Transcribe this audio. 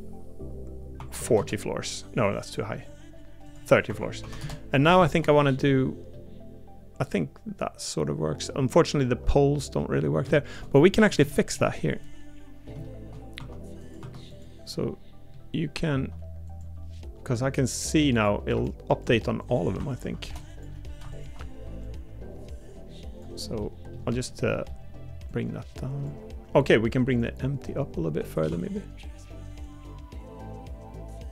40 floors. No, that's too high. 30 floors. And now I think I want to do... I think that sort of works. Unfortunately, the poles don't really work there. But we can actually fix that here. So you can... Because I can see now, it'll update on all of them, I think. So I'll just bring that down. Okay, we can bring the empty up a little bit further, maybe.